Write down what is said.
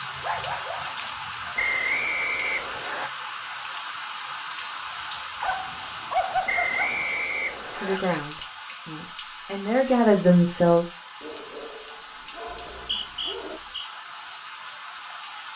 To the ground. And there gathered themselves